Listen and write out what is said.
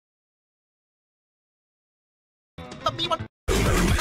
(no speech)